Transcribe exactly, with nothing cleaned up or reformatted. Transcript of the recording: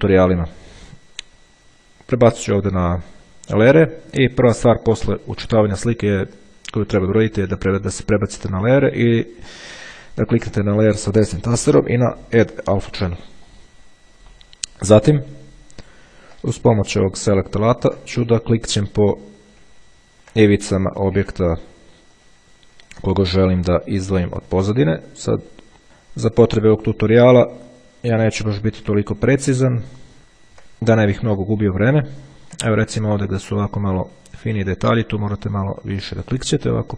tutorialima. Prebacit ću ovdje na lere i prva stvar posle učitavanja slike je, koju treba uraditi je da, pre, da se prebacite na lere i da kliknete na layer sa desnim tasterom i na Add Alpha Channel. Zatim, uz pomoć ovog Select alata ću da klikćem po ivicama objekta koga želim da izdvojim od pozadine. Sad, za potrebe ovog tutoriala ja neću baš biti toliko precizan, da ne bih mnogo gubio vreme. Evo recimo ovdje gdje su ovako malo fini detalji, tu morate malo više da klikćete ovako